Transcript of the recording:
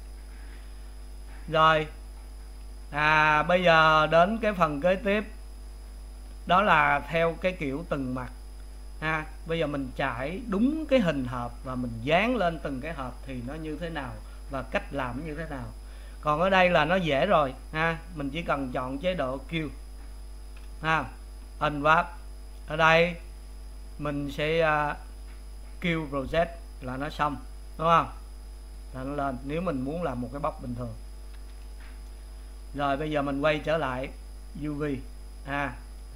Rồi bây giờ đến cái phần kế tiếp, đó là theo cái kiểu từng mặt ha. Bây giờ mình trải đúng cái hình hộp và mình dán lên từng cái hộp thì nó như thế nào và cách làm như thế nào. Còn ở đây là nó dễ rồi ha, mình chỉ cần chọn chế độ Q ha, Unwrap. Ở đây mình sẽ Q Project là nó xong, đúng không? Là nó lên nếu mình muốn làm một cái box bình thường. Rồi bây giờ mình quay trở lại UV